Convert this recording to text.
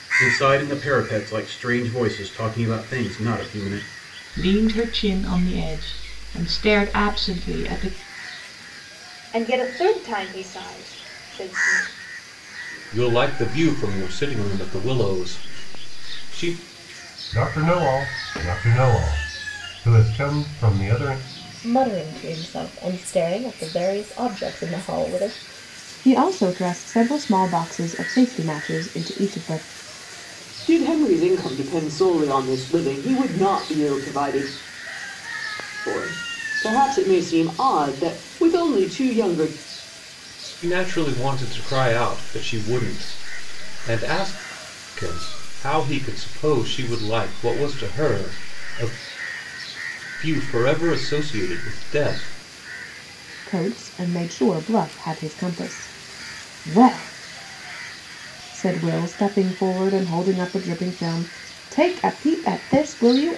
Inside in the parapets like strange voices talking about things not of human. Leaned her chin on the edge and stared absently at the... And yet a third time he sighs, said Smith. You'll like the view from your sitting room at the Willows. Dr. Know-All, who has come from the other end. Muttering to himself and staring at the various objects in the hall with her. He also thrust several small boxes of safety matches into each of them. Did Henry's income depend solely on this living, he would not be ill-provided for it. Perhaps it may seem odd that, with only 2 younger... He naturally wanted to cry out, but she wouldn't, and asked him how he could suppose she would like what was to her a view forever associated with death. Coates and made sure Bluff had his compass. Well, said Will, stepping forward and holding up a dripping film, take a peep at this, will you?